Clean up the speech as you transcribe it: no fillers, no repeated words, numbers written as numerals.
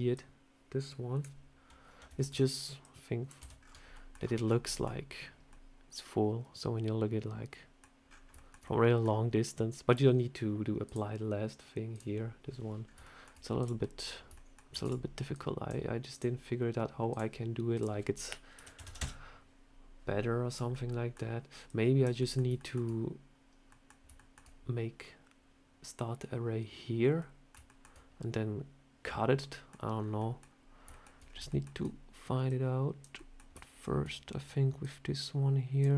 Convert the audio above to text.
it. This one is just, I think that it looks like it's full. So when you look at like from a real long distance, but you don't need to apply the last thing here. This one, it's a little bit difficult. I just didn't figure it out how I can do it like it's better or something like that. Maybe I just need to start the array here and then cut it. I don't know, just need to find it out. But first I think with this one here